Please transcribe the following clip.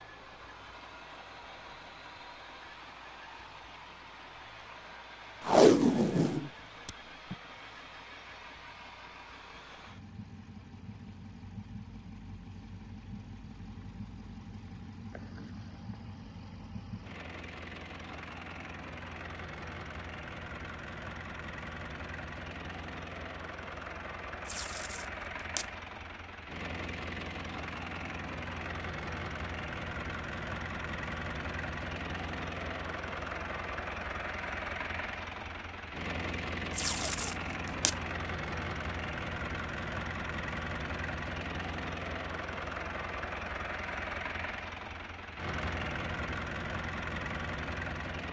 (no speech)